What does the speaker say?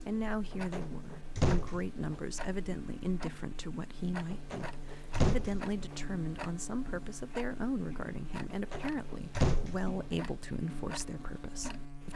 And now here they were, in great numbers, evidently indifferent to what he might think, evidently determined on some purpose of their own regarding him, and apparently well able to enforce their purpose.